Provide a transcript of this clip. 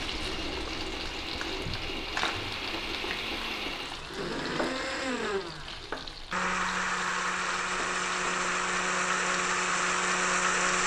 (no speech)